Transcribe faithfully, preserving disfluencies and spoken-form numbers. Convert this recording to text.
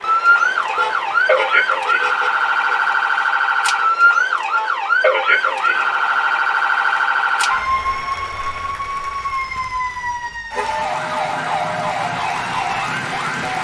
(no speech)